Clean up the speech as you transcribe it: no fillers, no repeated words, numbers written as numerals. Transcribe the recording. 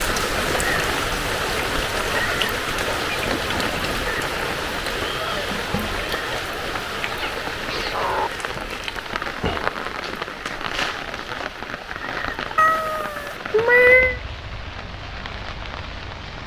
(no speech)